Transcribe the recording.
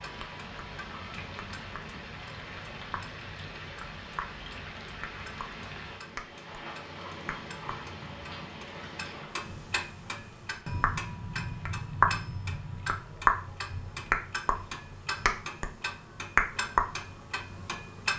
(no speech)